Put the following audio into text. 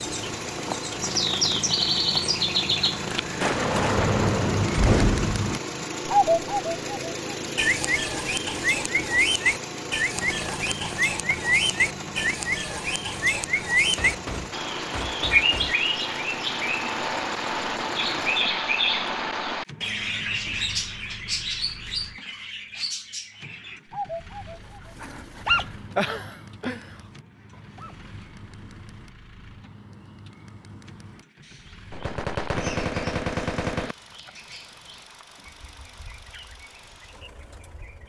(no speech)